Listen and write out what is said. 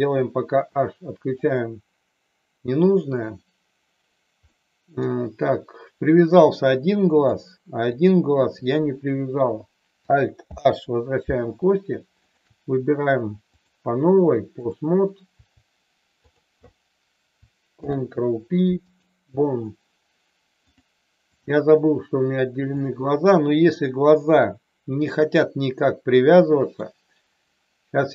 Делаем пока H, отключаем ненужное. Так, привязался один глаз, а один глаз я не привязал. Alt H, возвращаем к оси, выбираем по новой, просмотр, Ctrl-P, Bond. Я забыл, что у меня отделены глаза, но если глаза не хотят никак привязываться,